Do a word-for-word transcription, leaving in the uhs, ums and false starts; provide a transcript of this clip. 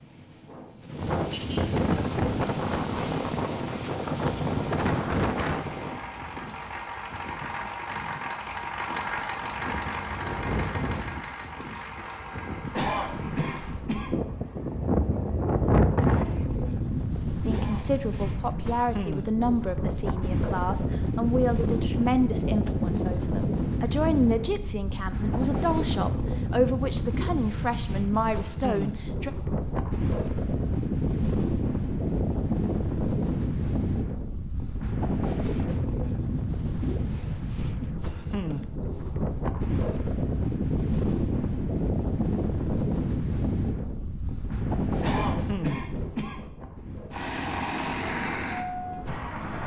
Considerable popularity with a number of the senior class and wielded a tremendous influence over them. Adjoining the gypsy encampment was a doll shop, over which the cunning freshman Myra Stone dra-